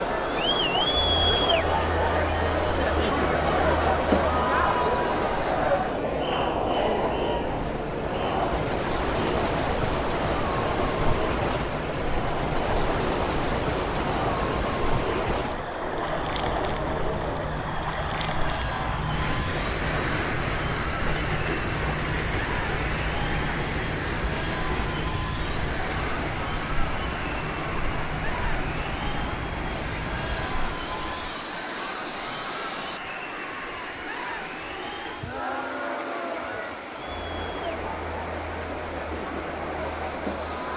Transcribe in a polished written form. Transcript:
(no speech)